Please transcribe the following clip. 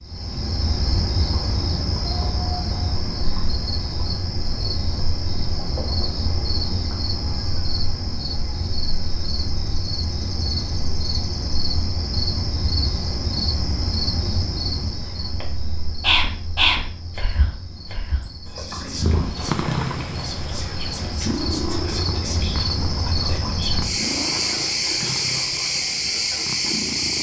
(no speech)